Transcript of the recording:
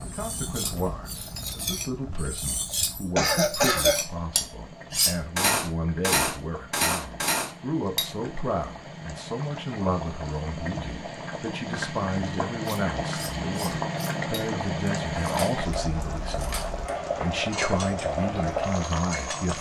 The consequence was that this little person, who was irresponsible and wanted one day to wear a crown, grew up so proud and so much in love with her own beauty that she despised everyone else in the world. Fairy of the Desert had also seen Belisaur, and she tried to read in the king's eye if